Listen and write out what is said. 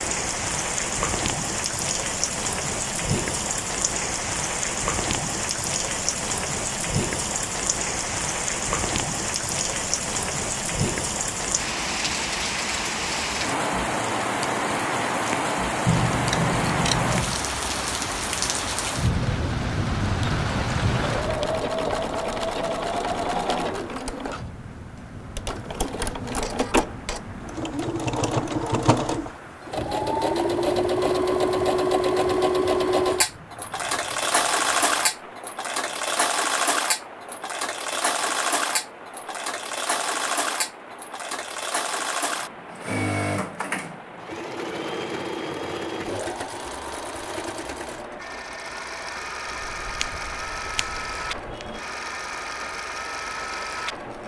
(no speech)